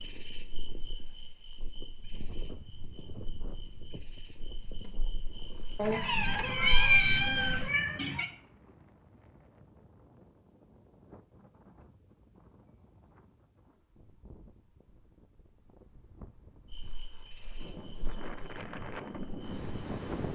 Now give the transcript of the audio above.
(no speech)